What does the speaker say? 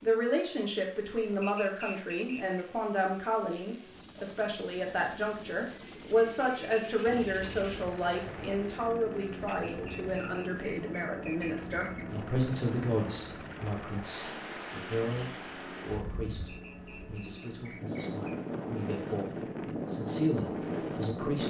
The relationship between the mother country and the quondam colonies, especially at that juncture, was such as to render social life intolerably trying to an underpaid American minister. In the presence of the gods, my prince, a girl or a priest means as little as a slave to me, therefore, sincerely, as a priest